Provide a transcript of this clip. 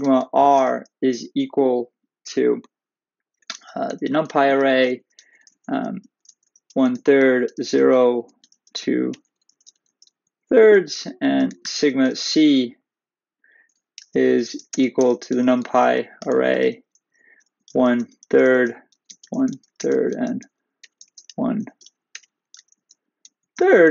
sigma r is equal to the NumPy array 1/3, 0, 2/3, and sigma c is equal to the NumPy array 1/3, 1/3, and 1/3.